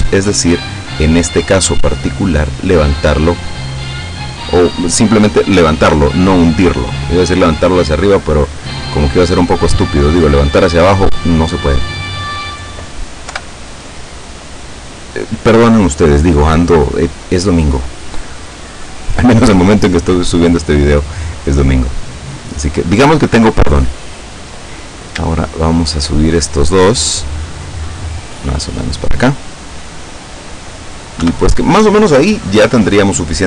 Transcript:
es decir, en este caso particular, levantarlo, o simplemente levantarlo, no hundirlo. Iba a decir levantarlo hacia arriba, pero como que iba a ser un poco estúpido. Digo, levantar hacia abajo no se puede. Perdonen ustedes, digo, es domingo. Al menos el momento en que estoy subiendo este video es domingo. Así que digamos que tengo perdón. Ahora vamos a subir estos dos, más o menos para acá. Y pues que más o menos ahí ya tendríamos suficiente